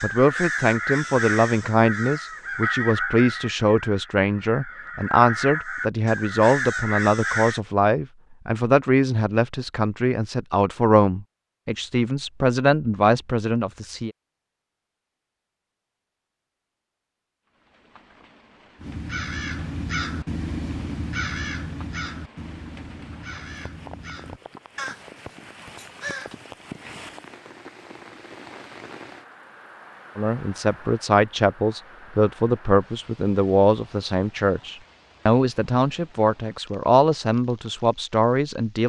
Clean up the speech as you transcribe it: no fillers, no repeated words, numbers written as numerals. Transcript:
But Wilfrid thanked him for the loving kindness which he was pleased to show to a stranger, and answered that he had resolved upon another course of life, and for that reason had left his country and set out for Rome. H. Stevens, President and Vice President of the CIA. In separate side chapels built for the purpose within the walls of the same church. Now is the township vortex where all assemble to swap stories and deal